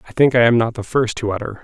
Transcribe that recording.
I think I am not the first to utter.